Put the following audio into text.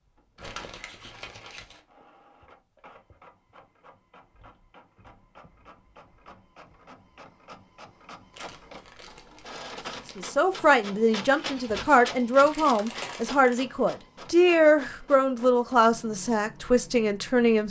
He was so frightened that he jumped into the cart and drove home as hard as he could. "Dear!" groaned Little Klaus in the sack, twisting and turning himself.